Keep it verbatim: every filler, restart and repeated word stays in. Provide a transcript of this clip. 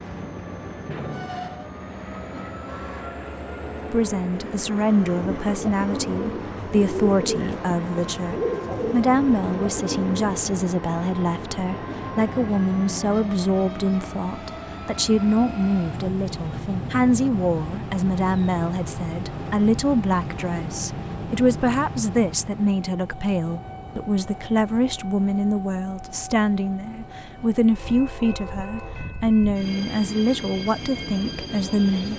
Represent the surrender of a personality, the authority of the church. Madame Mole was sitting just as Isabelle had left her, like a woman so absorbed in thought that she had not moved a little finger. Pansy wore, as Madame Mole had said, a little black dress. It was perhaps this that made her look pale. It was the cleverest woman in the world standing there within a few feet of her, and knowing as little what to think as the moon.